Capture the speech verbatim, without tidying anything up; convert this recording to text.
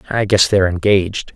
I guess they're engaged.